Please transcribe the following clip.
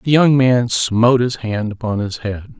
The young man smote his hand upon his head.